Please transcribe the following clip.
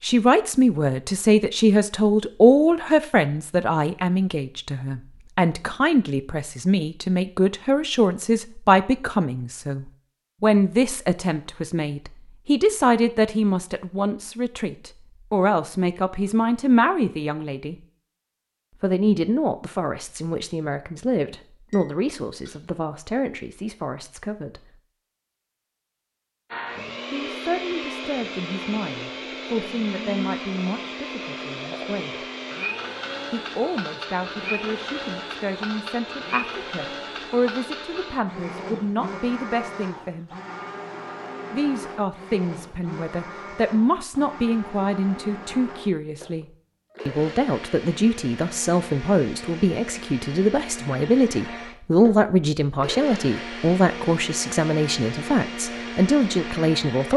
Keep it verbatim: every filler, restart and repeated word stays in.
She writes me word to say that she has told all her friends that I am engaged to her, and kindly presses me to make good her assurances by becoming so. When this attempt was made, he decided that he must at once retreat, or else make up his mind to marry the young lady. For they needed not the forests in which the Americans lived, nor the resources of the vast territories these forests covered. He was certainly disturbed in his mind, foreseeing that there might be much difficulty in his way. He almost doubted whether a shooting excursion in Central Africa or a visit to the Pampas would not be the best thing for him. These are things, Penwether, that must not be inquired into too curiously. He will doubt that the duty thus self-imposed will be executed to the best of my ability, with all that rigid impartiality, all that cautious examination into facts, and diligent collation of authority